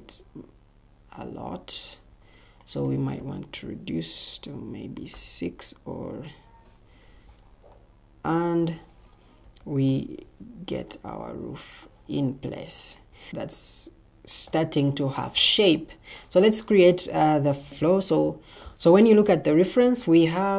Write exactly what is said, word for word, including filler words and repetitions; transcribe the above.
a lot, so we might want to reduce to maybe six, or and we get our roof in place. That's starting to have shape. So let's create uh, the floor. So so when you look at the reference, we have